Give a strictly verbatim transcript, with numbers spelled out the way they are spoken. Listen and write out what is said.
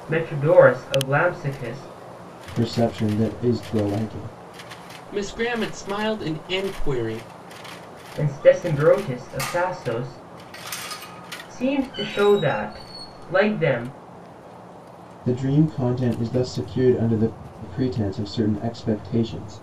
Metrodorus of Lampsacus. Perception, that is Grolanki. Miss Grammont smiled an inquiry. And Stesimbrotus of Sastos seems to show that, like them, the dream content is thus secured under the pretense of certain expectations.